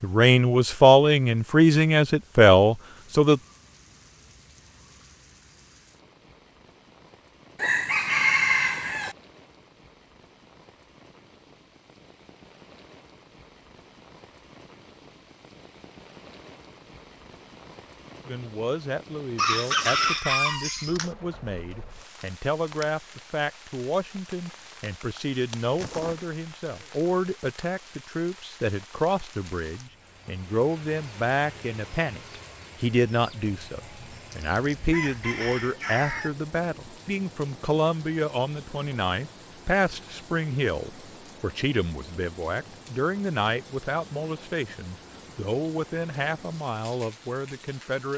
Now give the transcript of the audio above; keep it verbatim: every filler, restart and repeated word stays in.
The rain was falling and freezing as it fell, so that was at Louisville at the time this movement was made, and telegraphed the fact to Washington, and proceeded no farther himself. Ord attacked the troops that had crossed the bridge, and drove them back in a panic. He did not do so, and I repeated the order after the battle. Leading from Columbia on the twenty-ninth, past Spring Hill, where Cheatham was bivouacked, during the night without molestation, though within half a mile of where the Confederate